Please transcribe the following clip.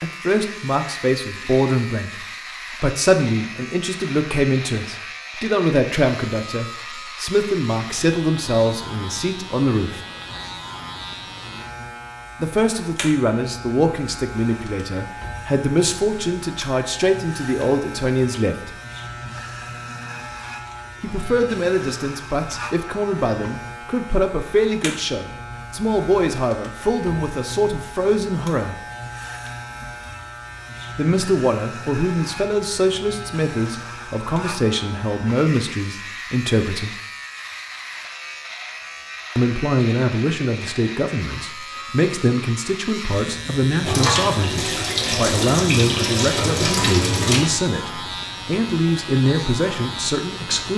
At first, Mark's face was bored and blank, but suddenly an interested look came into it. "Get on with that tram, conductor." Smith and Mark settled themselves in the seat on the roof. The first of the three runners, the walking stick manipulator, had the misfortune to charge straight into the old Etonian's left. He preferred them at a distance, but, if cornered by them, could put up a fairly good show. Small boys, however, filled him with a sort of frozen horror. Then Mr. Waller, for whom his fellow socialists' methods of conversation held no mysteries, interpreted. "I'm implying an abolition of the state governments makes them constituent parts of the national sovereignty by allowing them a direct representation in the Senate, and leaves in their possession certain exclusive